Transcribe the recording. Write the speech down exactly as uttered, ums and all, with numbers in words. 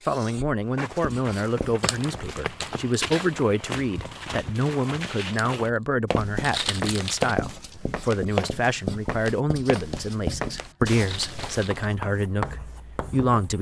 Following morning, when the poor milliner looked over her newspaper, she was overjoyed to read that no woman could now wear a bird upon her hat and be in style, for the newest fashion required only ribbons and laces. "For dears," said the kind-hearted Knook, "you long to be